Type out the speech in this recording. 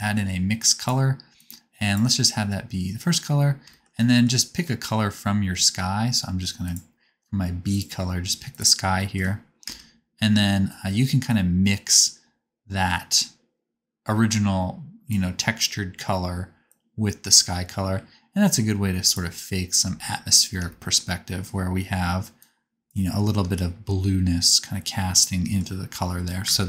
add in a mix color. And let's just have that be the first color. And then just pick a color from your sky. So I'm just going to, for my B color, just pick the sky here. And then you can kind of mix that original, textured color with the sky color. And that's a good way to sort of fake some atmospheric perspective where we have, a little bit of blueness kind of casting into the color there. So